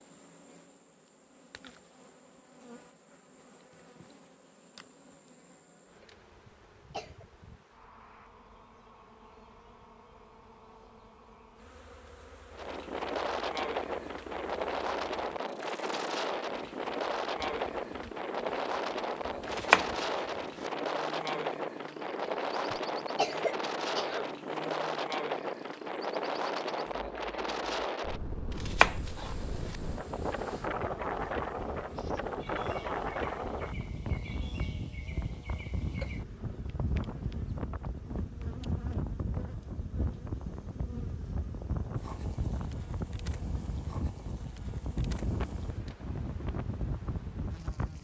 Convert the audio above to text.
(no speech)